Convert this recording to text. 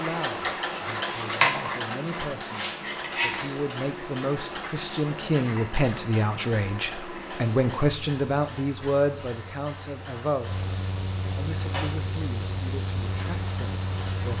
loud and called out as many persons that he would make the Most Christian King repent the outrage. And when questioned about these words by the Count of Avaux, positively refused either to retract them or